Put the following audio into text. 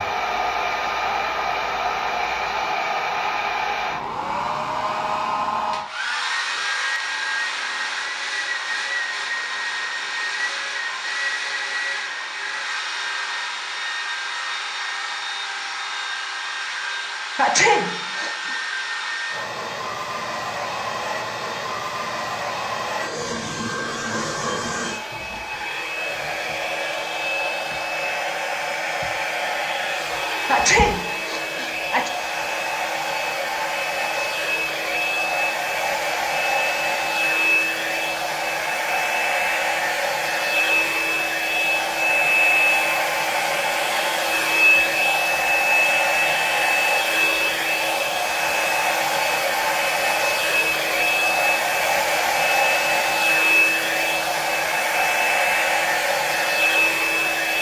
At 10. At 10.